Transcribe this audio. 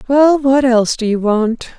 Well, what else do you want?